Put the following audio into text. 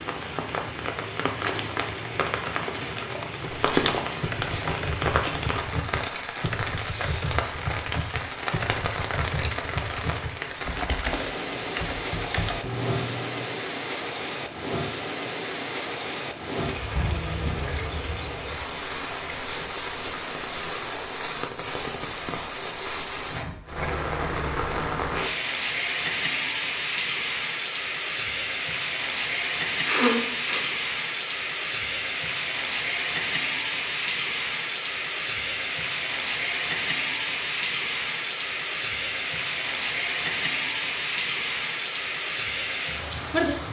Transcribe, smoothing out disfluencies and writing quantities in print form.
(no speech)